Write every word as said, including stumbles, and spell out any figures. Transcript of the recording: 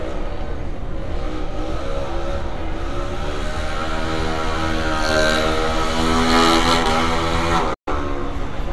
(no speech)